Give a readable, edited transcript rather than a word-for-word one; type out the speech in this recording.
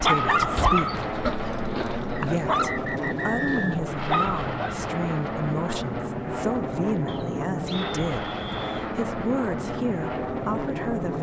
to speak. Yet, uttering his long, strained emotions so vehemently as he did, his words here offered her the